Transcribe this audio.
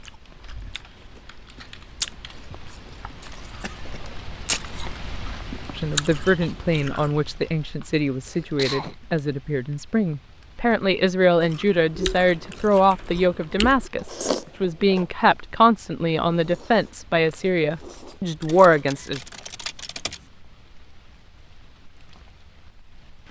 Of the verdant plain on which the ancient city was situated, as it appeared in spring. Apparently Israel and Judah desired to throw off the yoke of Damascus, which was being kept constantly on the defense by Assyria, waged war against Israel.